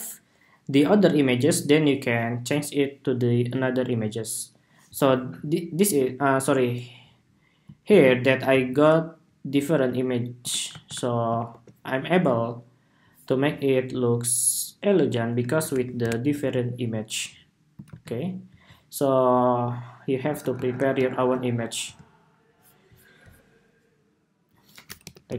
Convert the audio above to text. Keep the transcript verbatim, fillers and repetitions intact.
the other images, then you can change it to the another images. So this is uh, sorry here that I got different image, so I'm able to make it looks elegant because with the different image. Okay, so you have to prepare your own image.